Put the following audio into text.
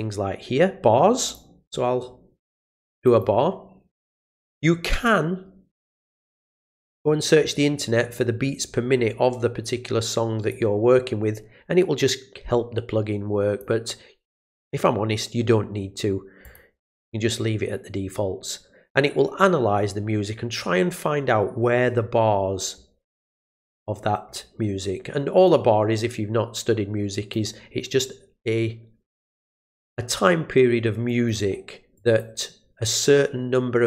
things like here, bars. So I'll do a bar. You can go and search the internet for the beats per minute of the particular song that you're working with, and it will just help the plugin work. But if I'm honest, you don't need to. You just leave it at the defaults, and it will analyze the music and try and find out where the bars of that music. And all a bar is, if you've not studied music, is it's just a time period of music that a certain number